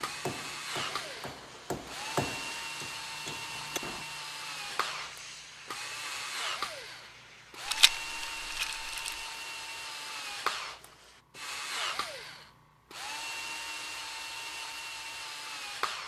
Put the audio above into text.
(no speech)